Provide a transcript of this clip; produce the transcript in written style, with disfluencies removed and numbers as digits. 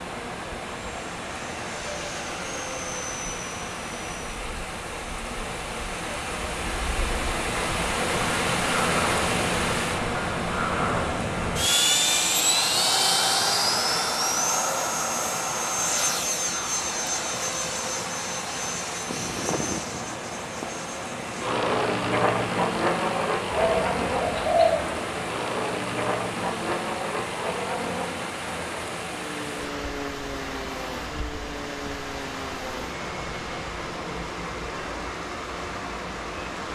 (no speech)